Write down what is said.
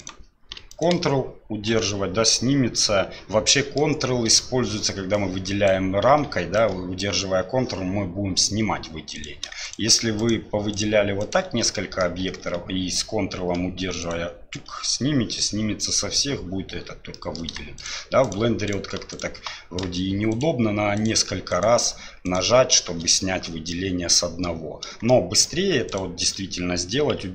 Ctrl удерживать, да, снимется. Вообще Ctrl используется, когда мы выделяем рамкой, да, удерживая Ctrl, мы будем снимать выделение. Если вы повыделяли вот так несколько объектов и с Ctrl удерживая, снимите, снимется со всех, будет этот только выделен. Да, в блендере вот как-то так вроде и неудобно на несколько раз нажать, чтобы снять выделение с одного. Но быстрее это вот действительно сделать.